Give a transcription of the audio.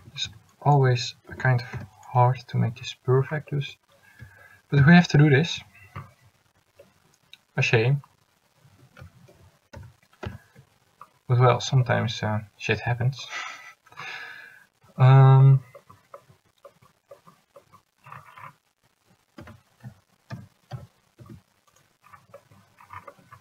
It's always kind of hard to make this perfect, but we have to do this. A shame. But well, sometimes shit happens.